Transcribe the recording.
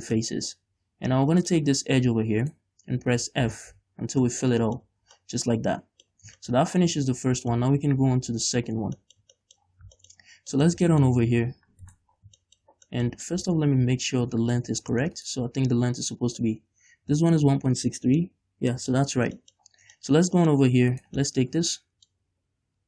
faces. And now I'm going to take this edge over here and press F until we fill it all, just like that. So that finishes the first one. Now we can go on to the second one. So let's get on over here. And first of all, let me make sure the length is correct. So I think the length is supposed to be, this one is 1.63. Yeah, so that's right. So let's go on over here. Let's take this